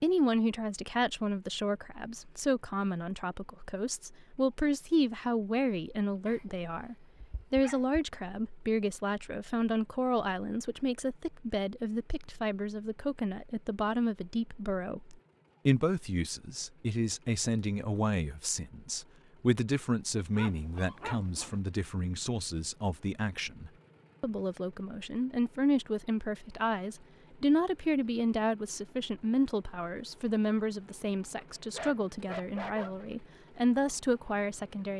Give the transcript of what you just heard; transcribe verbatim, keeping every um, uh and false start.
Anyone who tries to catch one of the shore crabs, so common on tropical coasts, will perceive how wary and alert they are. There is a large crab, Birgus latra, found on coral islands which makes a thick bed of the picked fibers of the coconut at the bottom of a deep burrow. In both uses, it is a sending away of sins, with the difference of meaning that comes from the differing sources of the action. Capable of locomotion and furnished with imperfect eyes, do not appear to be endowed with sufficient mental powers for the members of the same sex to struggle together in rivalry, and thus to acquire secondary